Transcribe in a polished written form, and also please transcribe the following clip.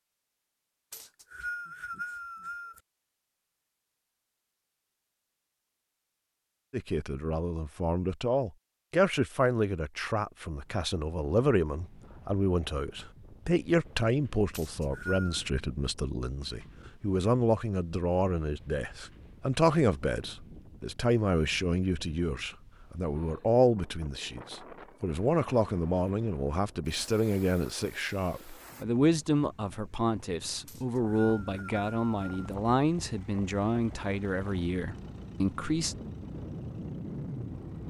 Dedicated rather than formed at all. Gertrude finally got a trap from the Casanova liveryman, and we went out. "Take your time, Postlethorpe," remonstrated Mr. Lindsay, who was unlocking a drawer in his desk. "And talking of beds, it's time I was showing you to yours, and that we were all between the sheets. For it's 1 o'clock in the morning, and we'll have to be stirring again at 6 sharp." By the wisdom of her pontiffs, overruled by God Almighty, the lines had been drawing tighter every year. Increased